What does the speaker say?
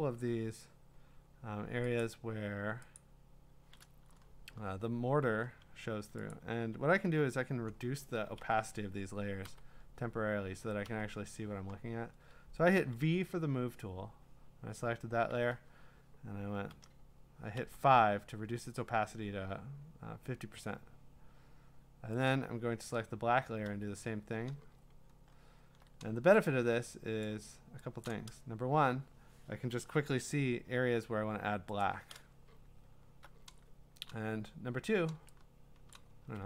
of these areas where the mortar shows through. And what I can do is I can reduce the opacity of these layers temporarily so that I can actually see what I'm looking at. So I hit V for the move tool. I selected that layer, and I hit 5 to reduce its opacity to 50%. And then I'm going to select the black layer and do the same thing. And the benefit of this is a couple things. Number one, I can just quickly see areas where I want to add black. And number two,